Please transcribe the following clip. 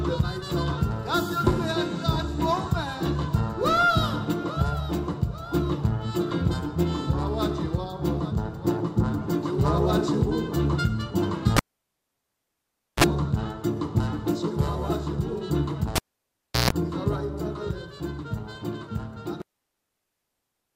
(no speech)